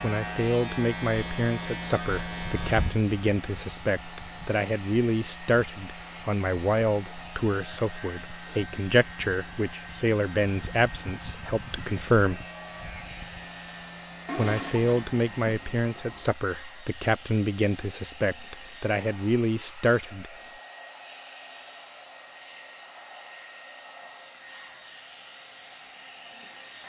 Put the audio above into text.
When I failed to make my appearance at supper, the captain began to suspect that I had really started on my wild tour southward, a conjecture which Sailor Ben's absence helped to confirm. When I failed to make my appearance at supper, the captain began to suspect that I had really started